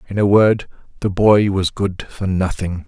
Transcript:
In a word, the boy was good for nothing.